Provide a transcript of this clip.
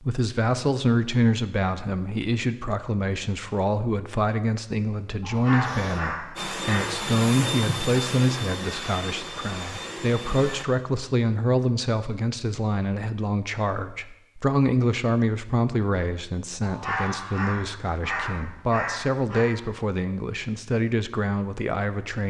With his vassals and retainers about him, he issued proclamations for all who would fight against England to join his banner, and at stone he had placed on his head the Scottish crown. They approached recklessly and hurled themselves against his line in a headlong charge. A strong English army was promptly raised and sent against the new Scottish king, fought several days before the English, and studied his ground with the eye of a trained